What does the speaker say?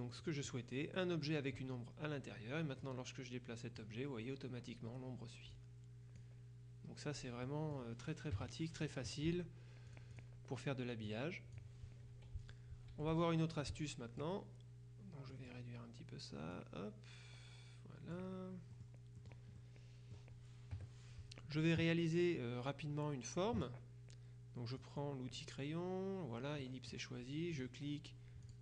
Donc ce que je souhaitais, un objet avec une ombre à l'intérieur, et maintenant lorsque je déplace cet objet, vous voyez automatiquement l'ombre suit. Donc ça c'est vraiment très pratique, très facile pour faire de l'habillage. On va voir une autre astuce maintenant. Donc je vais réduire un petit peu ça, hop, voilà. Je vais réaliser rapidement une forme. Donc je prends l'outil crayon, voilà, ellipse est choisi, je clique